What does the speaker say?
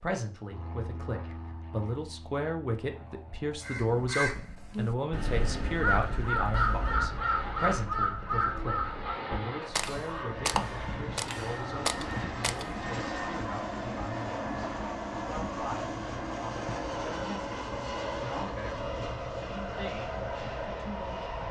Presently, with a click, a little square wicket that pierced the door was opened, and a woman's face peered out through the iron bars. Presently, with a click, a little square wicket that pierced the door was opened, and a woman's face peered out through the iron bars.